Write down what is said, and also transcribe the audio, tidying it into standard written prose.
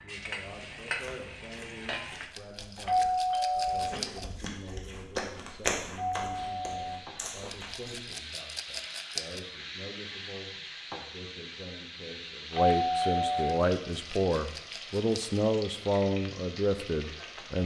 White since the light is poor. Little snow is fallen or drifted,